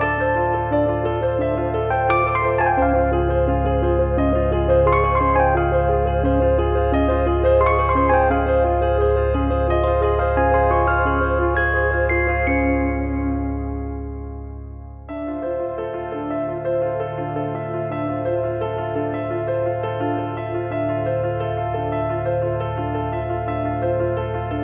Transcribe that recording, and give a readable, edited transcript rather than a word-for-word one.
(no speech)